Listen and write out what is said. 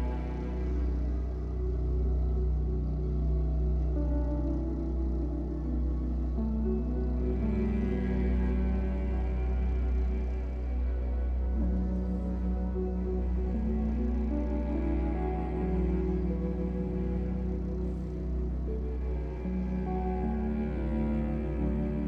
(no speech)